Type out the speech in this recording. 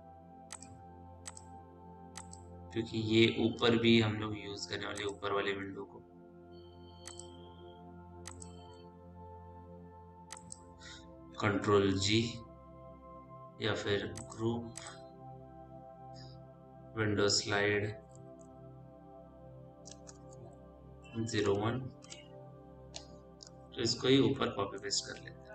क्योंकि ये ऊपर भी हम लोग यूज करने वाले ऊपर वाले विंडो को। कंट्रोल जी या फिर ग्रुप विंडो स्लाइड 01, तो इसको ही ऊपर कॉपी पेस्ट कर लेते हैं।